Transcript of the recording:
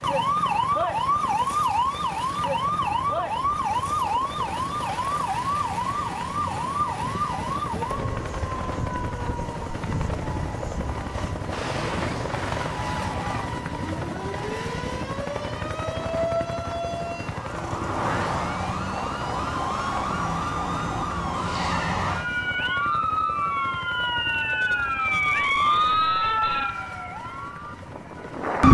(no speech)